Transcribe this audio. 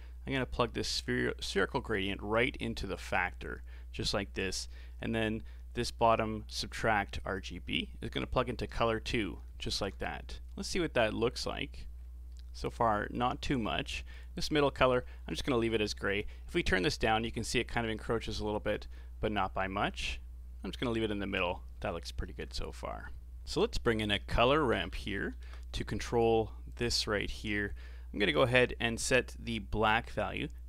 I'm going to plug this spherical gradient right into the factor, just like this, and then this bottom subtract RGB is going to plug into color 2, just like that. Let's see what that looks like. So far, not too much. This middle color, I'm just going to leave it as gray. If we turn this down, you can see it kind of encroaches a little bit, but not by much. I'm just going to leave it in the middle. That looks pretty good so far. So let's bring in a color ramp here to control this right here. I'm going to go ahead and set the black value